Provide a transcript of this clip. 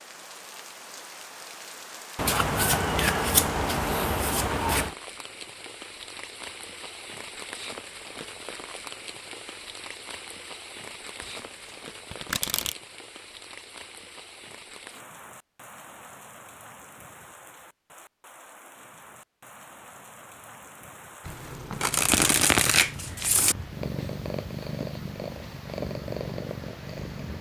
(no speech)